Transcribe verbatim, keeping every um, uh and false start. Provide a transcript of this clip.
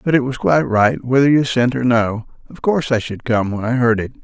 But it was quite right, whether you sent or no. Of course I should come when I heard it.